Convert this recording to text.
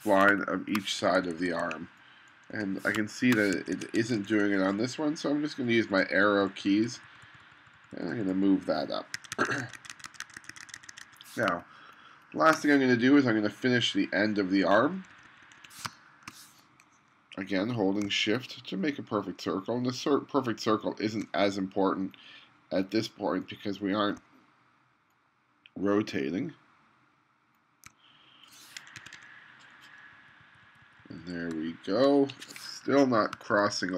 line of each side of the arm. And I can see that it isn't doing it on this one, so I'm just going to use my arrow keys, and I'm going to move that up. Now, the last thing I'm going to do is I'm going to finish the end of the arm. Again, holding shift to make a perfect circle. And this perfect circle isn't as important at this point because we aren't rotating. And there we go. It's still not crossing